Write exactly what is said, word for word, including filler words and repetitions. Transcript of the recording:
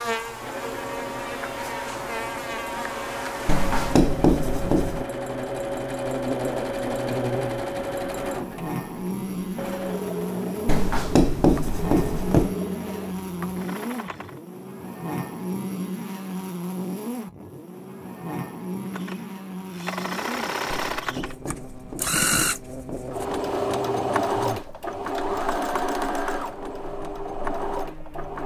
(no speech)